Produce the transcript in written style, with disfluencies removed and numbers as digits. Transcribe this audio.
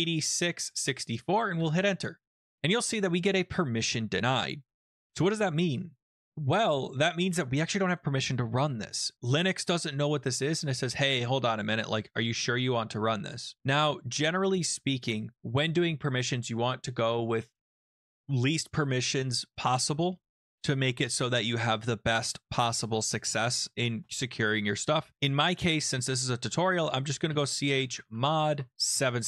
8664, and we'll hit enter. And you'll see that we get a permission denied. So what does that mean? Well, that means that we actually don't have permission to run this. Linux doesn't know what this is, and it says, hey, hold on a minute. Like, are you sure you want to run this? Now, generally speaking, when doing permissions, you want to go with least permissions possible to make it so that you have the best possible success in securing your stuff. In my case, since this is a tutorial, I'm just going to go chmod 7